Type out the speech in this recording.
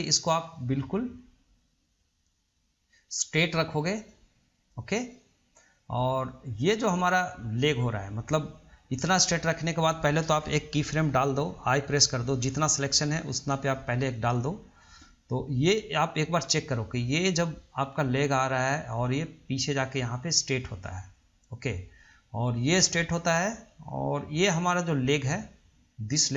इसको आप बिल्कुल स्ट्रेट रखोगे, ओके। और ये जो हमारा लेग हो रहा है, मतलब इतना स्ट्रेट रखने के बाद पहले तो आप एक की फ्रेम डाल दो, आई प्रेस कर दो, जितना सिलेक्शन है उतना पे आप पहले एक डाल दो। तो ये आप एक बार चेक करो कि ये जब आपका लेग आ रहा है और ये पीछे जाके यहाँ पे स्ट्रेट होता है, ओके, और ये स्ट्रेट होता है, और ये हमारा जो लेग है, दिस